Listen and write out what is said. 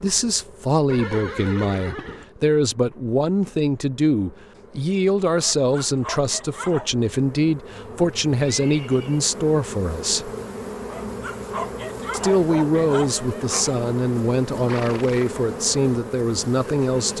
This is folly, Birkenmeier. There is but one thing to do. Yield ourselves and trust to fortune, if indeed fortune has any good in store for us. Still we rose with the sun and went on our way, for it seemed that there was nothing else to